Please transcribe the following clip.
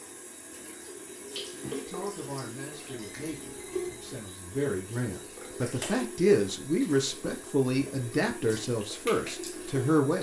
Talk of our master with nature sounds very grand. But the fact is, we respectfully adapt ourselves first to her way.